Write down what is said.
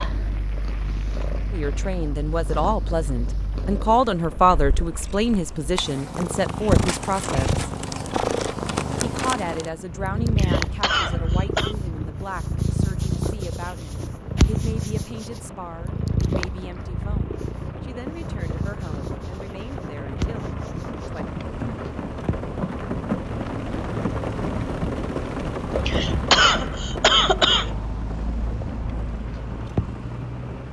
Trained and was at all pleasant, and called on her father to explain his position and set forth his process. He caught at it as a drowning man catches at a white balloon in the black of the surging sea about him. It may be a painted spar, it may be empty foam. She then returned to her home and remained there until 20.